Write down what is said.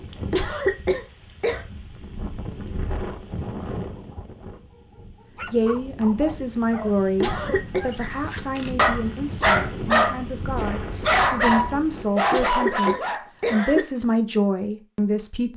Yea, and this is my glory, that perhaps I may be an instrument in the hands of God to bring some soul to repentance, and this is my joy, this people